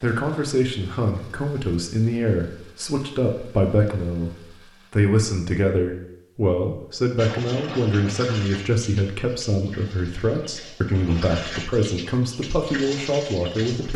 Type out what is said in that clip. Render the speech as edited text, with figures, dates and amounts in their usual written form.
Their conversation hung comatose in the air, switched up by Bechamel. They listened together. "Well," said Bechamel, wondering suddenly if Jessie had kept some of her threats. Bringing them back to the present comes the puffy little shop walker with a